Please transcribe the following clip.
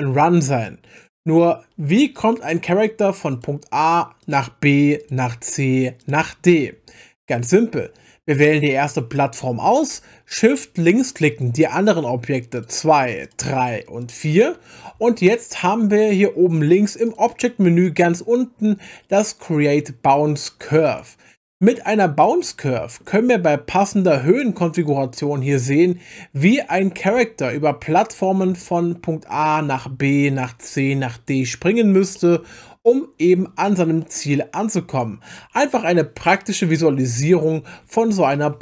ein Run sein. Nur, wie kommt ein Charakter von Punkt A nach B, nach C, nach D? Ganz simpel. Wir wählen die erste Plattform aus, Shift links klicken die anderen Objekte 2, 3 und 4 und jetzt haben wir hier oben links im Object-Menü ganz unten das Create Bounce Curve. Mit einer Bounce Curve können wir bei passender Höhenkonfiguration hier sehen, wie ein Charakter über Plattformen von Punkt A nach B, nach C, nach D springen müsste, um eben an seinem Ziel anzukommen. Einfach eine praktische Visualisierung von so einer